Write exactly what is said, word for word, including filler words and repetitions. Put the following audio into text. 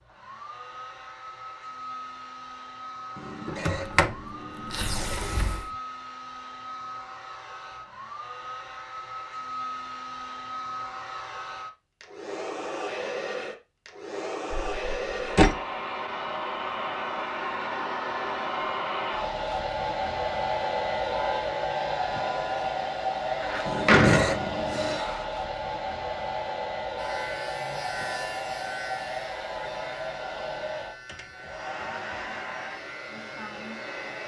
(no speech)